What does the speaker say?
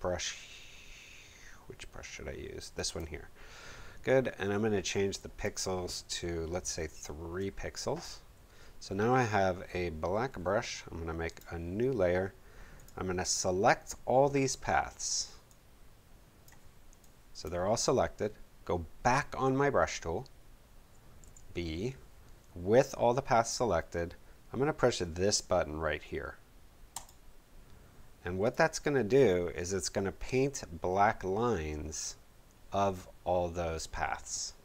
brush. Which brush should I use? This one here. Good, and I'm going to change the pixels to, let's say, 3 pixels. So now I have a black brush. I'm going to make a new layer. I'm going to select all these paths. So they're all selected. Go back on my brush tool, B, with all the paths selected. I'm going to push this button right here. And what that's going to do is it's going to paint black lines of all those paths.